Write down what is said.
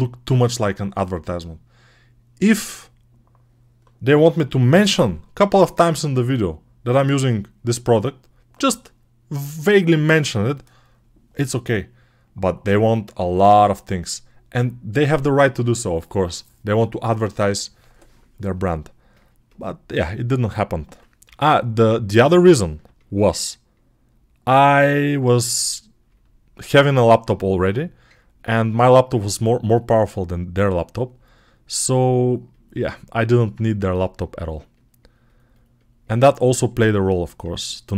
look too much like an advertisement. If they want me to mention a couple of times in the video that I'm using this product, just vaguely mention it, it's okay. But they want a lot of things, and they have the right to do so, of course. They want to advertise their brand. But yeah, it didn't happen. The other reason was I was having a laptop already, and my laptop was more powerful than their laptop. So yeah, I didn't need their laptop at all. And that also played a role, of course, to